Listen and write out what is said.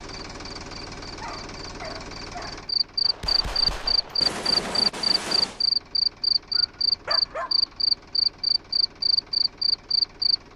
(no speech)